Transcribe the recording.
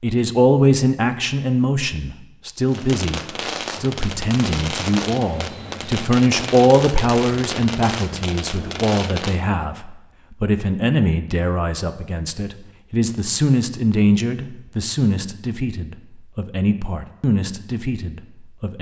It is always in action and motion, still busy, still pretending to do all, to furnish all the powers and faculties with all that they have. But if an enemy dare rise up against it, it is the soonest endangered, the soonest defeated, of any part.